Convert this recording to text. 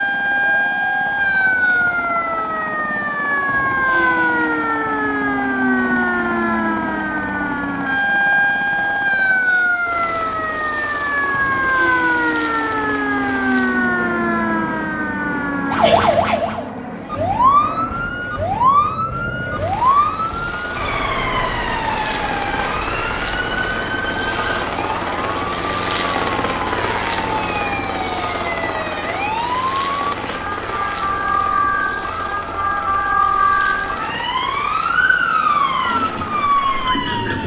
(no speech)